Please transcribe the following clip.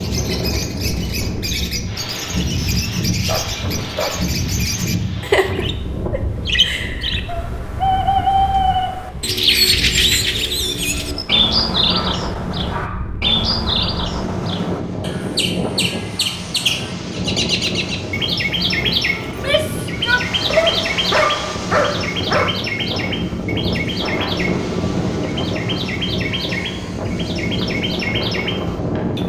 (no speech)